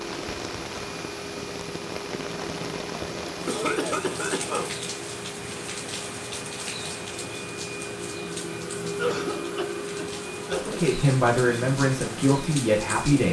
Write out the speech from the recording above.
Kate him by the remembrance of guilty yet happy days.